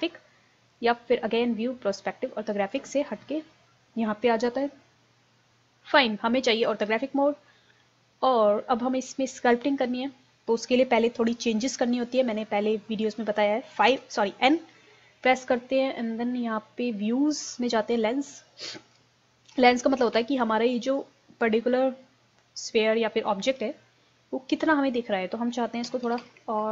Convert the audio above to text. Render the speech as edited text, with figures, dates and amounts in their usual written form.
Orthographic या फिर again view prospective orthographic से हटके यहाँ पे आ जाता है। फाइन, हमें चाहिए ऑर्थोग्राफिक मोड और अब हमें इसमें स्कल्पटिंग करनी है, तो उसके लिए पहले थोड़ी चेंजेस करनी होती है। मैंने पहले वीडियोस में बताया है। N प्रेस करते हैं एंड देन यहाँ पे व्यूज में जाते हैं। लेंस का मतलब होता है कि हमारा ये जो पर्टिकुलर स्फीयर या फिर ऑब्जेक्ट है वो कितना हमें दिख रहा है, तो हम चाहते हैं इसको थोड़ा और